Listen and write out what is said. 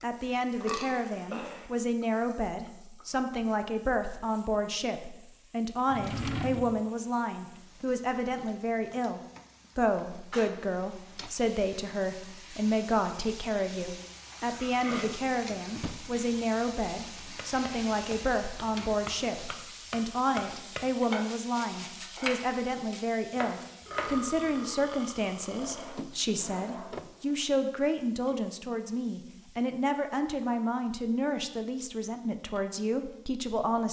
At the end of the caravan was a narrow bed, something like a berth on board ship, and on it a woman was lying, who was evidently very ill. "Go, good girl," said they to her, "and may God take care of you." At the end of the caravan was a narrow bed, something like a berth on board ship, and on it a woman was lying, who was evidently very ill. "Considering the circumstances," she said, "you showed great indulgence towards me, and it never entered my mind to nourish the least resentment towards you. Teachable honesty